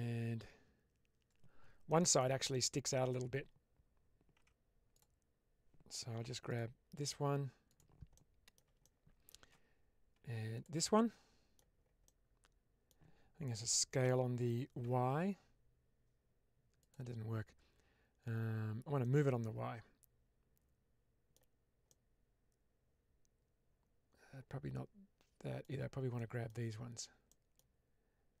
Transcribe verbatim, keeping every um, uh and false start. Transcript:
And one side actually sticks out a little bit. So I'll just grab this one and this one. I think there's a scale on the Y. That didn't work. Um, I want to move it on the Y. Uh, probably not that either. I probably want to grab these ones.